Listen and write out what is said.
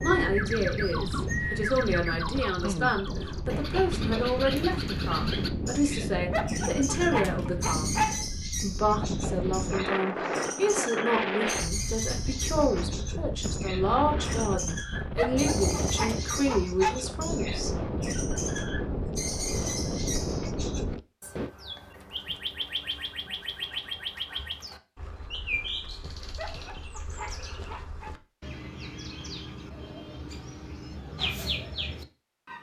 My idea is, it is only an idea, understand, that the person had already left the car. That is to say, the interior of the car. Bah, said Lafontaine, is it not written that Epicurus purchased a large garden and lived in it tranquilly with his friends?